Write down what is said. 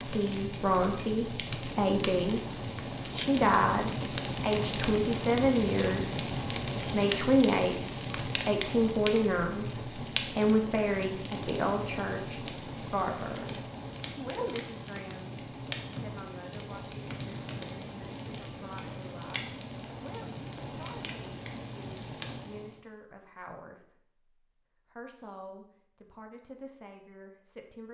P. Bronte, A.B. She died, aged 27 years, May 28, 1849, and was buried at the Old Church, Scarborough. "Well, Mrs. Brown," said my mother while she was just commencing her bright blue eyes. "Well, Sargent is minister of Haworth. Her soul departed to the Saviour September